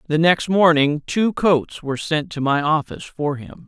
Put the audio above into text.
The next morning, 2 coats were sent to my office for him.